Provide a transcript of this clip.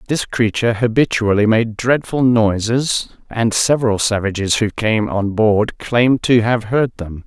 This creature habitually made dreadful noises, and several savages who came on board claimed to have heard them.